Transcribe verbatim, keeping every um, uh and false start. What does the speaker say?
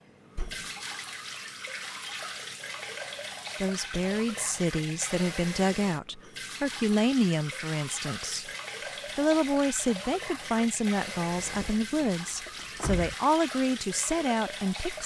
Those buried cities that have been dug out, Herculaneum, for instance. The little boy said they could find some nut galls up in the woods, so they all agreed to set out and pick